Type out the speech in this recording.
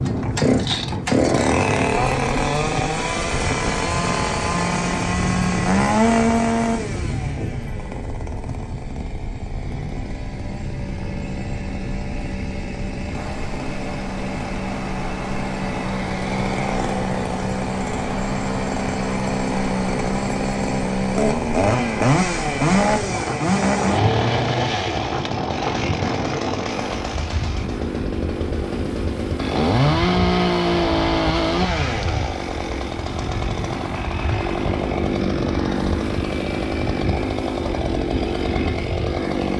(no speech)